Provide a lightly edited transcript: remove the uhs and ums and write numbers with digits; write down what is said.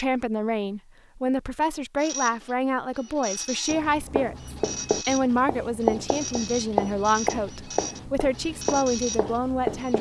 tramp in the rain, when the professor's great laugh rang out like a boy's for sheer high spirits, and when Margaret was an enchanting vision in her long coat, with her cheeks glowing through the blown wet tendrils